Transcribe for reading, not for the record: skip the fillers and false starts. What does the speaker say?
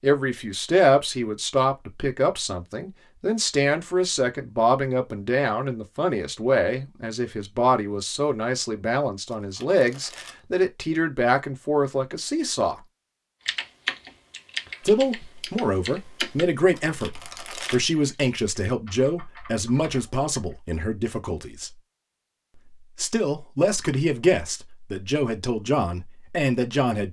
Every few steps he would stop to pick up something, then stand for a second bobbing up and down in the funniest way, as if his body was so nicely balanced on his legs that it teetered back and forth like a seesaw. Sybil, moreover, made a great effort, for she was anxious to help Joe as much as possible in her difficulties. Still less could he have guessed that Joe had told John, and that John had